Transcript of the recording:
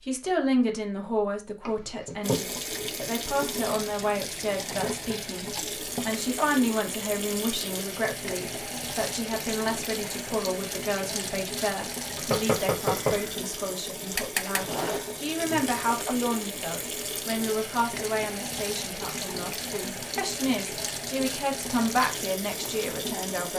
She still lingered in the hall as the quartet ended, but they passed her on their way upstairs without speaking, and she finally went to her room wishing regretfully that she had been less ready to quarrel with the girls who played fair, who leave their class both in scholarship and popularity. Do you remember how forlorn we felt when we were cast away on the station platform last spring? The question is, do we care to come back here next year, returned Alberta.